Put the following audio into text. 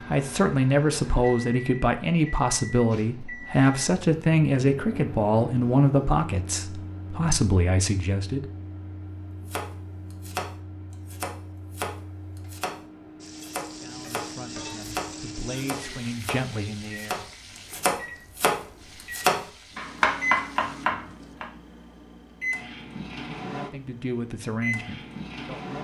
I certainly never supposed that he could by any possibility have such a thing as a cricket ball in one of the pockets. Possibly, I suggested. Down in front of him, the blade swinging gently in the air. Nothing to do with this arrangement.